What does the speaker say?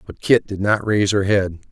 But Kit did not raise her head.